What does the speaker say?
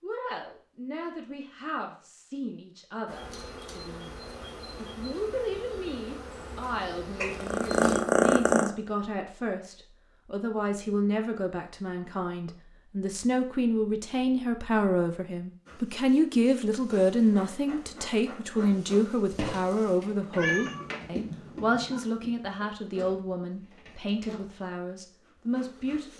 Well, now that we have seen each other, if you'll believe in me, I'll believe in you. Needs must be got out first, otherwise he will never go back to mankind, and the Snow Queen will retain her power over him. But can you give little Gerda nothing to take which will endue her with power over the whole? While she was looking at the hat of the old woman, painted with flowers, the most beautiful